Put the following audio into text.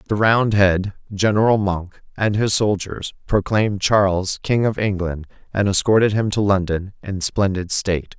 The Roundhead, General Monk, and his soldiers proclaimed Charles King of England and escorted him to London in splendid state.